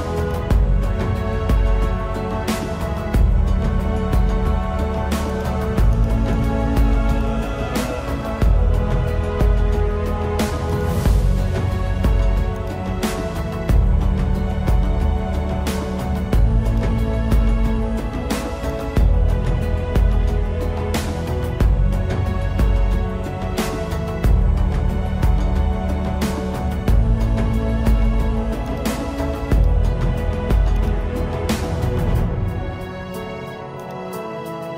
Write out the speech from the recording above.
(no speech)